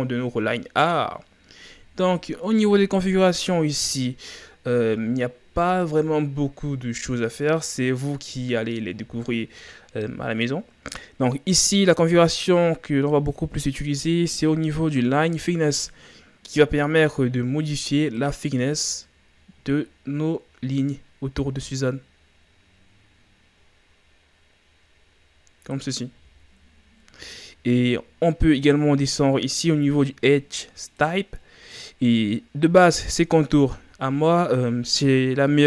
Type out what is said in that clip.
de nos line art. Donc au niveau des configurations ici, il n'y a pas vraiment beaucoup de choses à faire, c'est vous qui allez les découvrir à la maison. Donc ici la configuration que l'on va beaucoup plus utiliser, c'est au niveau du line thickness, qui va permettre de modifier la thickness de nos lignes autour de Suzanne, comme ceci. Et on peut également descendre ici au niveau du edge type, et de base ces contours à moi c'est la meilleure